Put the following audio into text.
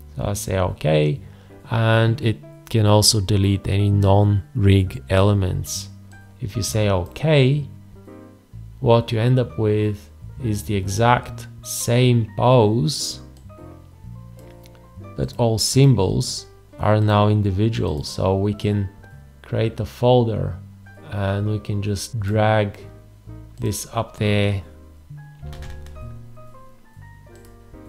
So I say OK, and it can also delete any non-rig elements. If you say OK, what you end up with is the exact same pose, but all symbols are now individual. So we can create a folder and we can just drag this up there